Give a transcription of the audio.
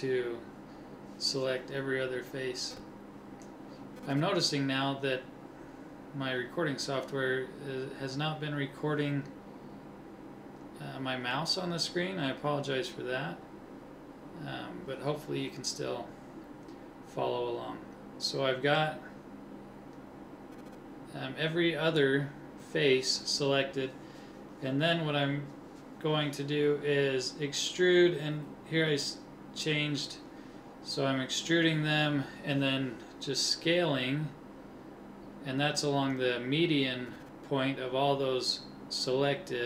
to select every other face. I'm noticing now that my recording software has not been recording my mouse on the screen. I apologize for that, but hopefully you can still follow along. So I've got every other face selected, and then what I'm going to do is extrude, and here I changed, so I'm extruding them and then just scaling, and that's along the median point of all those selected